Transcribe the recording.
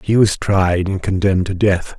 He was tried and condemned to death.